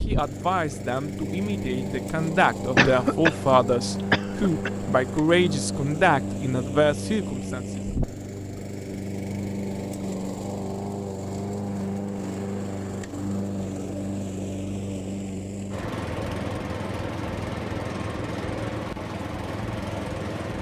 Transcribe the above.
He advised them to imitate the conduct of their forefathers, who, by courageous conduct in adverse circumstances,